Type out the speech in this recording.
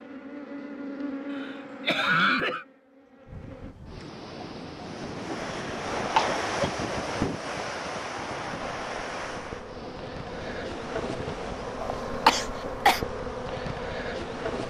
(no speech)